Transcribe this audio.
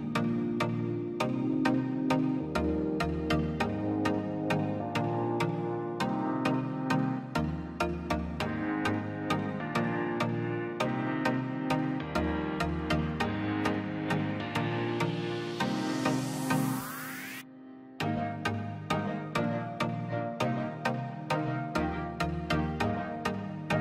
(no speech)